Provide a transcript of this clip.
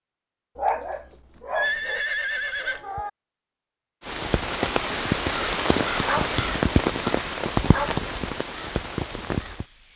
(no speech)